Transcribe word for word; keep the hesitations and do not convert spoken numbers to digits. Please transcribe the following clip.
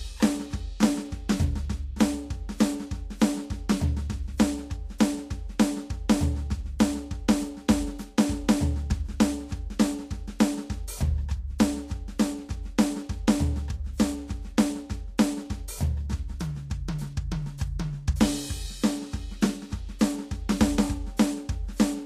(no speech)